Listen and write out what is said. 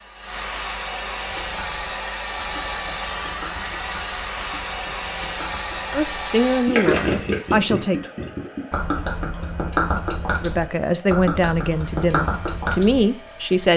First singer in the world. I shall take Rebecca as they went down again to dinner. To me, she said,